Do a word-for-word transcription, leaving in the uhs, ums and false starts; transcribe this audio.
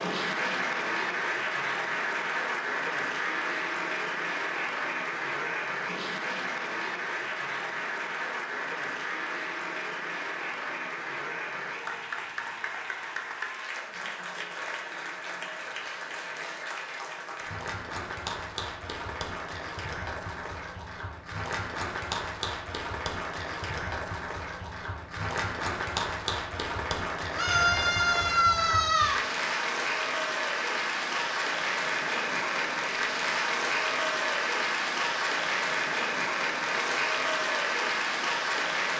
(no speech)